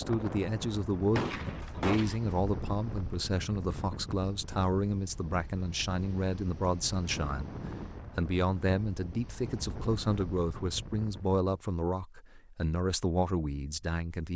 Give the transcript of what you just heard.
stood at the edges of the wood, gazing at all the pomp and procession of the foxgloves towering amidst the bracken and shining red in the broad sunshine, and beyond them into deep thickets of close undergrowth where springs boil up from the rock and nourish the water weeds, dank and